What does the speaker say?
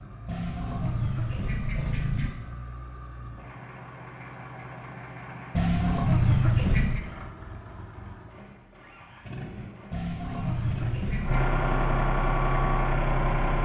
(no speech)